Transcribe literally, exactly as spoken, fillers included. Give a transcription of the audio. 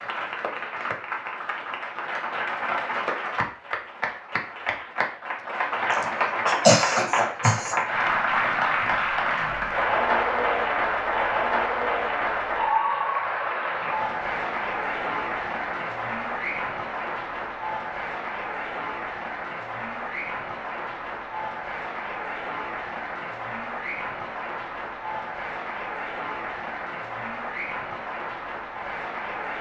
(no speech)